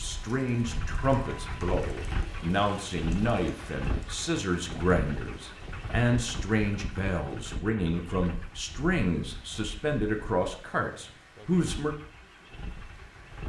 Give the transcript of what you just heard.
strange trumpets blow, announcing knife and scissors grinders, and strange bells ringing from strings suspended across carts, whose